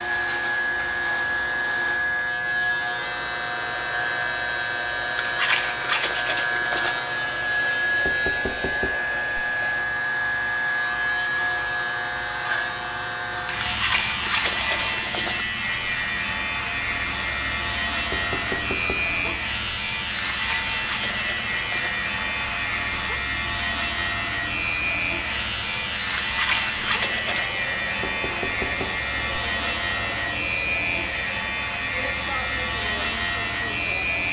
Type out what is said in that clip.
(no speech)